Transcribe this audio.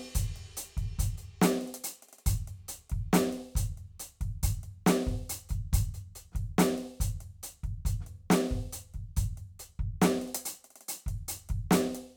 (no speech)